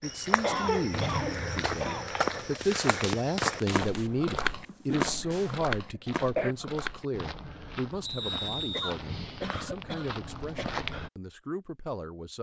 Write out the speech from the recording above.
"It seems to me," she said, "that this is the last thing that we needed. It is so hard to keep our principles clear. We must have a body for them, some kind of expression." And the screw propeller was